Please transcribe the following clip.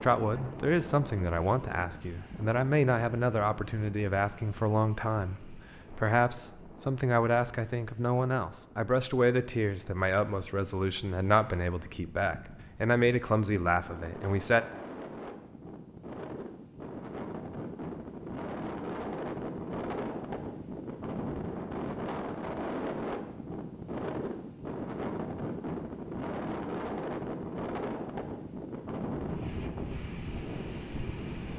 Trotwood, there is something that I want to ask you, and that I may not have another opportunity of asking for a long time. Perhaps something I would ask, I think, of no one else. I brushed away the tears that my utmost resolution had not been able to keep back, and I made a clumsy laugh of it, and we sat...